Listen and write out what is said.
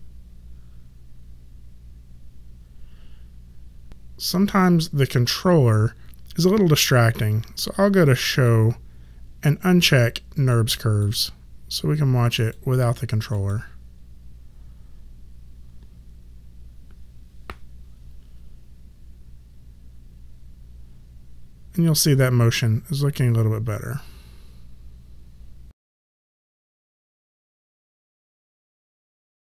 Sometimes the controller is a little distracting, so I'll go to show and uncheck NURBS curves so we can watch it without the controller. And you'll see that motion is looking a little bit better.